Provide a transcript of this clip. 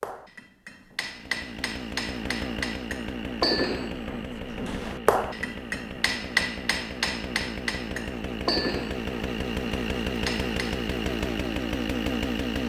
(no speech)